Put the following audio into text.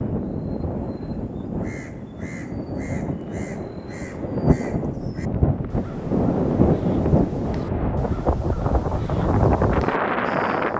(no speech)